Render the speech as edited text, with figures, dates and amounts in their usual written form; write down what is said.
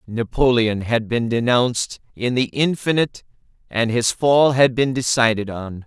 Napoleon had been denounced in the infinite, and his fall had been decided on.